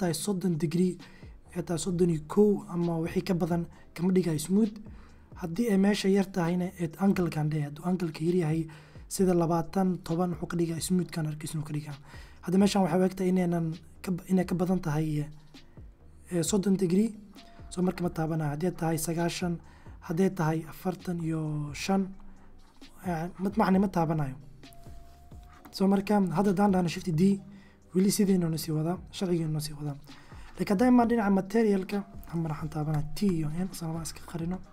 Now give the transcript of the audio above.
tahay 30 degree eta 31 ama wixii ka badan kama dhigay smooth haddii ay meesha yar tahayna angle kan dheedo angle ka yahay sida 20 10 wuxuu ka dhigay smooth kan arkiisnu ka dhigaa hadda meeshan waxa waqti inay ka badan tahay 30 degree soo marka ma taabana haddii tahay 90 haddii tahay 45 macna ma taabanayo soo marka hadda daan shift D wili sideenoo si wada sharcigeenu si wada لكن دائما عندنا materialka amar xan taabana T iyo N sababa iska qarino